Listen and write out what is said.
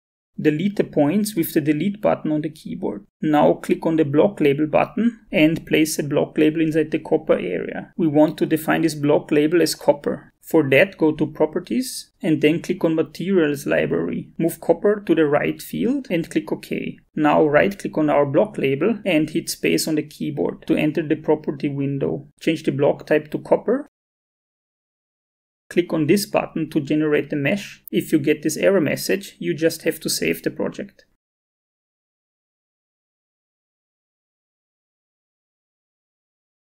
Delete the points with the delete button on the keyboard. Now click on the block label button and place a block label inside the copper area. We want to define this block label as copper. For that, go to Properties and then click on Materials Library. Move copper to the right field and click OK. Now right click on our block label and hit space on the keyboard to enter the property window. Change the block type to copper. Click on this button to generate the mesh. If you get this error message, you just have to save the project.